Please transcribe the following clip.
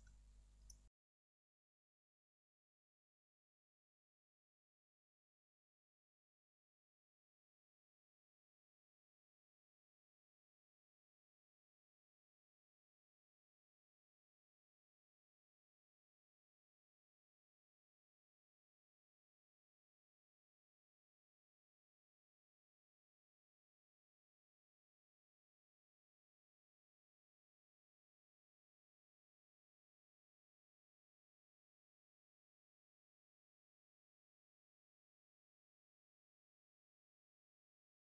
(no speech)